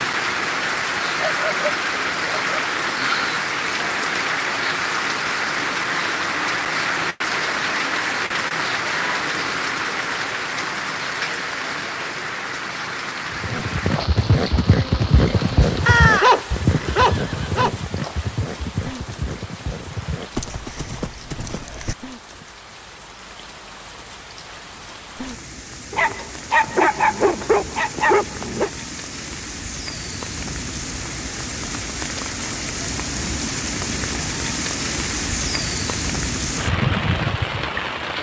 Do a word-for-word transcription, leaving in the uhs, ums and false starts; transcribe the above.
(no speech)